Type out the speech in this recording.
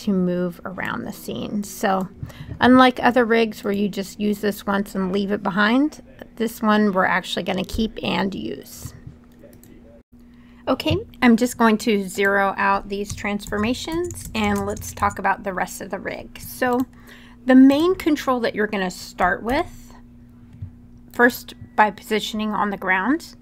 to move around the scene. So unlike other rigs where you just use this once and leave it behind, this one we're actually going to keep and use. Okay, I'm just going to zero out these transformations and let's talk about the rest of the rig. So the main control that you're going to start with, first by positioning on the ground,